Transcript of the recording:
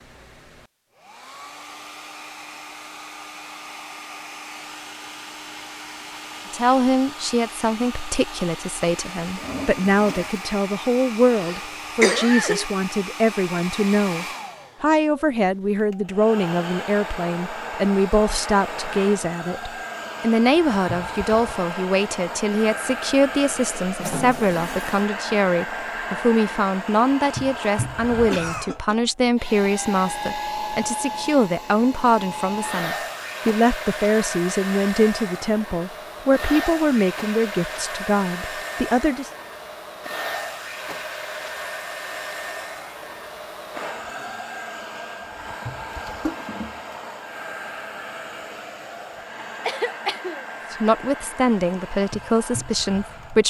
Tell him she had something particular to say to him. But now they could tell the whole world, for Jesus wanted everyone to know. High overhead we heard the droning of an airplane, and we both stopped to gaze at it. In the neighborhood of Udolpho he waited till he had secured the assistance of several of the condottieri, of whom he found none that he addressed unwilling to punish their imperious master, and to secure their own pardon from the Senate. He left the Pharisees and went into the temple, where people were making their gifts to God. The other notwithstanding the political suspicions which